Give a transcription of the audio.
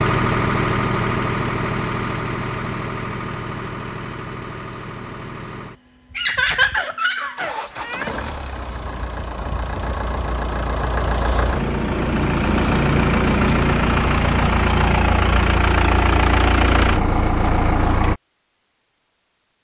(no speech)